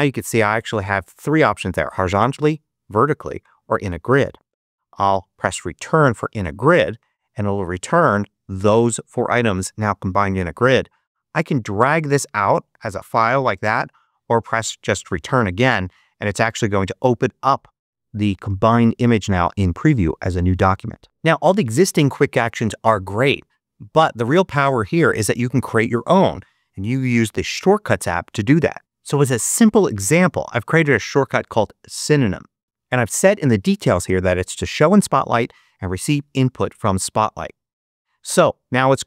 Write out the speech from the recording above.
Now you can see I actually have 3 options there, horizontally, vertically, or in a grid. I'll press return for in a grid, and it will return those 4 items now combined in a grid. I can drag this out as a file like that, or press just return again, and it's actually going to open up the combined image now in preview as a new document. Now, all the existing quick actions are great, but the real power here is that you can create your own, and you use the Shortcuts app to do that. So as a simple example, I've created a shortcut called Synonym, and I've set in the details here that it's to show in Spotlight and receive input from Spotlight. So now it's